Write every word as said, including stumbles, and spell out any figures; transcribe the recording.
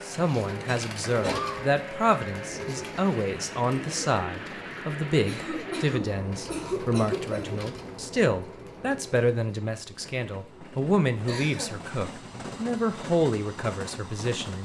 Someone has observed that Providence is always on the side of the big dividends, remarked Reginald. Still, that's better than a domestic scandal. A woman who leaves her cook never wholly recovers her position